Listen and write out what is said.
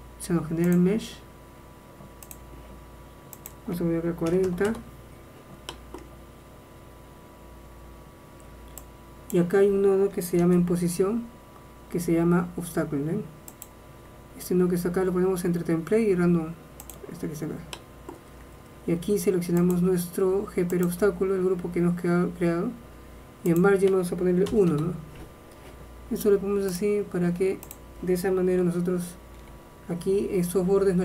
seleccionar el mesh, lo voy acá a 40, y acá hay un nodo que se llama en posición, que se llama obstáculo, ¿ven? Este nodo que está acá lo ponemos entre template y random, este que está acá, y aquí seleccionamos nuestro GPR obstáculo, el grupo que hemos creado, y en margin vamos a ponerle 1, ¿no? Esto lo ponemos así para que de esa manera nosotros aquí estos bordes no